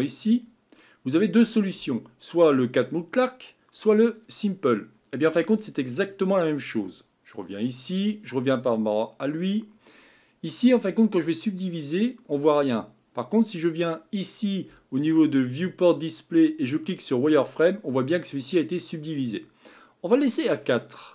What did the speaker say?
Ici, vous avez deux solutions, soit le Catmull-Clark, soit le Simple. Et bien en fin de compte, c'est exactement la même chose. Je reviens ici, je reviens par rapport à lui. Ici, en fin de compte, quand je vais subdiviser, on ne voit rien. Par contre, si je viens ici au niveau de Viewport Display et je clique sur Wireframe, on voit bien que celui-ci a été subdivisé. On va le laisser à 4.